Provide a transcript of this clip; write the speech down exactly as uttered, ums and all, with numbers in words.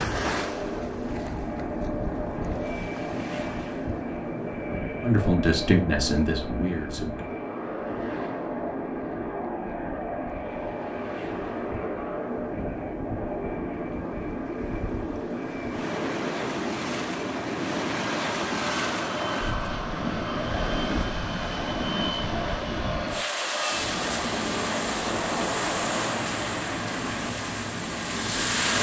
Wonderful distinctness in this weird soup.